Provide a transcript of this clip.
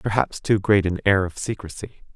perhaps too great an air of secrecy.